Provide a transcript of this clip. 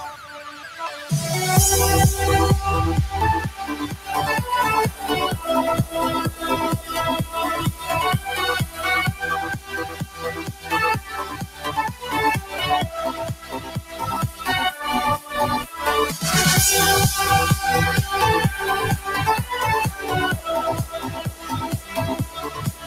(no speech)